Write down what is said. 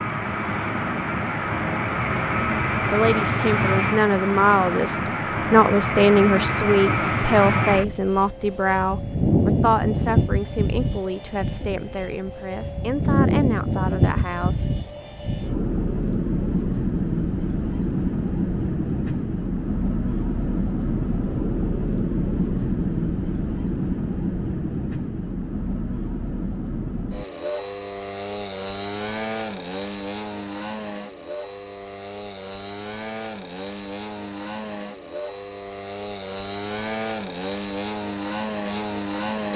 The lady's temper was none of the mildest, notwithstanding her sweet, pale face and lofty brow, where thought and suffering seemed equally to have stamped their impress, inside and outside of that house.